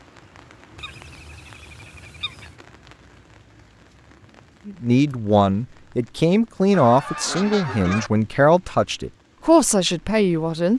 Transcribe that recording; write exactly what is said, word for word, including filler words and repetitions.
Need one. It came clean off its single hinge when Carol touched it. Of course I should pay you, Otten.